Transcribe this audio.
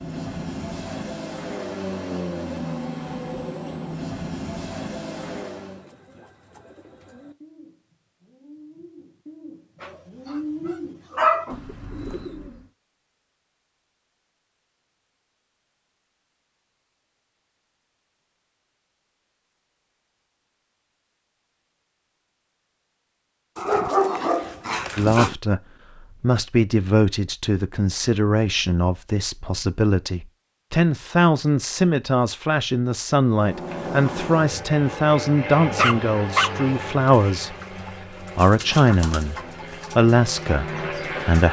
Laughter must be devoted to the consideration of this possibility. 10,000 scimitars flash in the sunlight, and thrice 10,000 dancing girls strew flowers. Are a Chinaman, Alaska, and a